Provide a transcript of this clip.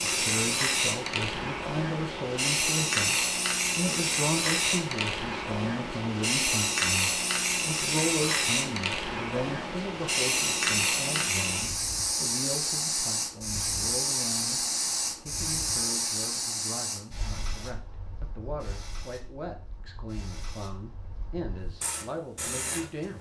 carries itself with the kind of a stolen plaything, and it was drawn by 2 horses going upon a wooden platform, with rollers hanging up, and then instead of the horses themselves running, the wheels of the platform whirled around, taking the carriage where the driver might direct. "But the water's quite wet," exclaimed the clown, "and is liable to make you damp."